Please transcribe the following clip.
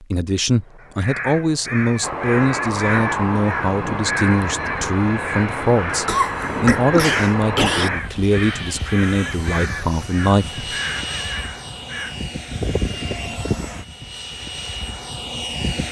In addition, I had always a most earnest desire to know how to distinguish the true from the false, in order that I might be able clearly to discriminate the right path in life.